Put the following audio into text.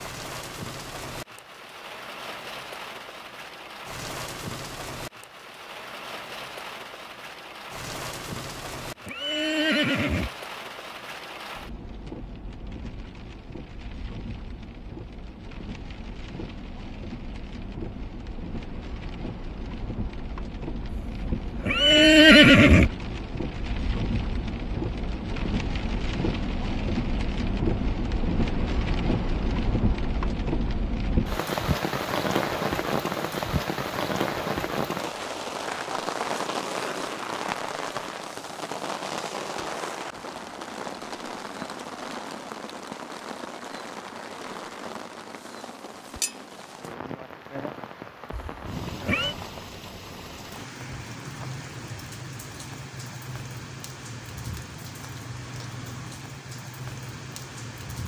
(no speech)